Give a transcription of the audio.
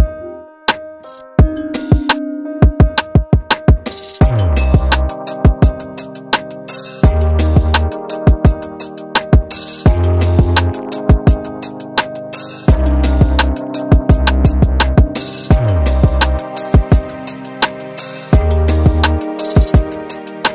(no speech)